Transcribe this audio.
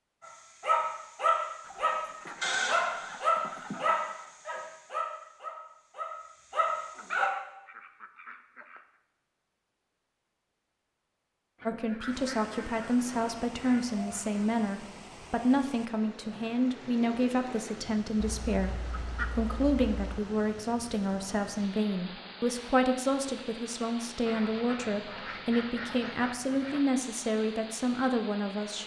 Argo and Petrus occupied themselves by turns in the same manner, but nothing coming to hand, we now gave up this attempt in despair, concluding that we were exhausting ourselves in vain. He was quite exhausted with his long stay on the wardrobe, and it became absolutely necessary that some other one of us